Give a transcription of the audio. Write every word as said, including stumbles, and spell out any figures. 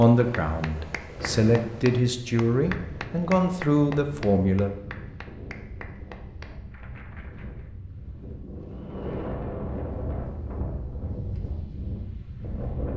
on the ground, selected his jewelry and gone through the formula.